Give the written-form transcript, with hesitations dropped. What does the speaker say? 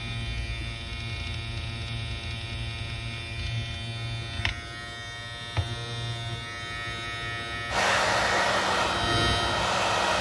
(no speech)